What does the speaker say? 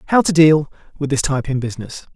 How to deal with this type in business.